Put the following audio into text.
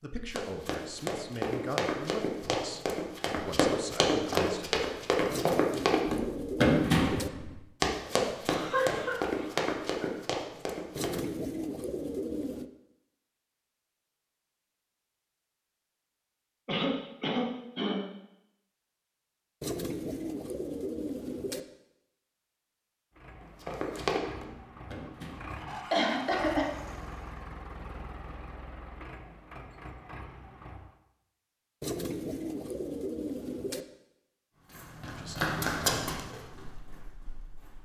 The picture over, Smith's main got up in the place. Once outside, he asked,